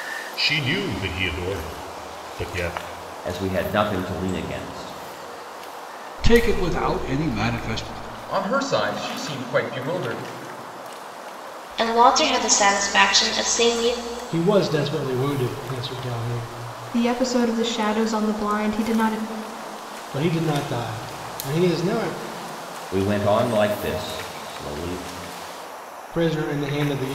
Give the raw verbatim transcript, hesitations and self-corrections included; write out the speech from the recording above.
She knew that he adored her, but yet... As we had nothing to lean against. Take it without any manifest... On her side, she seemed quite bewildered. And Walter had the satisfaction of seeing you... He was desperately wounded, answered Calhoun. The episode of the shadows on the blind, he did not... But he did not die. And he is not... We went on like this, slowly. Prisoner in the hand of the